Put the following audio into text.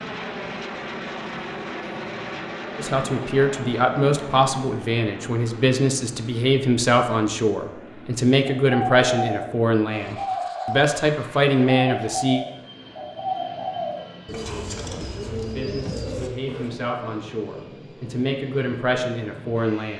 How to appear to the utmost possible advantage when his business is to behave himself on shore and to make a good impression in a foreign land. The best type of fighting man of the sea business is to behave himself on shore and to make a good impression in a foreign land.